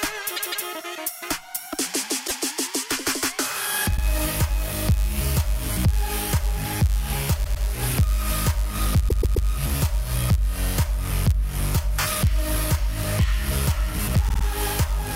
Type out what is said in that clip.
(no speech)